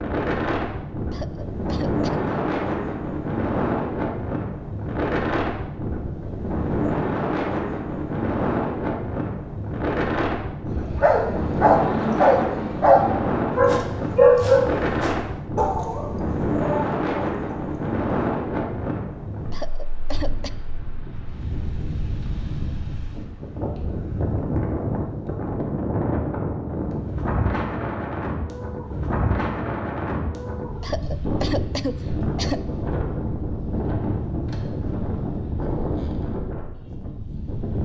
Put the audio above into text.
(no speech)